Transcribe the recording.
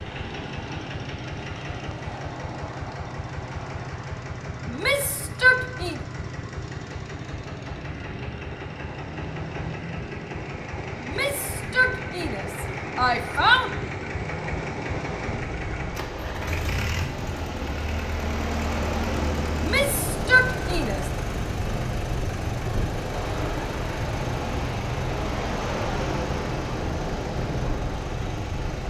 Mr. P. Mr. Penis, I found you. Mr. Penis.